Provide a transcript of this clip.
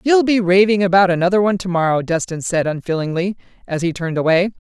"You'll be raving about another one tomorrow," Dustin said unfeelingly as he turned away.